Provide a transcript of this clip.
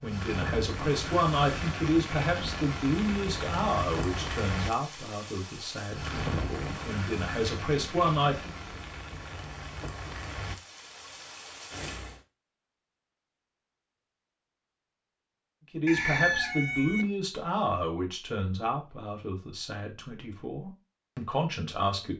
When dinner has oppressed one, I think it is perhaps the gloomiest hour which turns up out of the sad twinkle. When dinner has oppressed one, I think it is perhaps the gloomiest hour which turns up out of the sad 24. Conscience asks